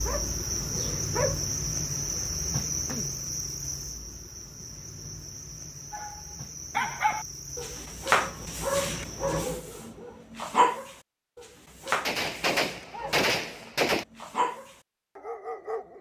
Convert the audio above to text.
(no speech)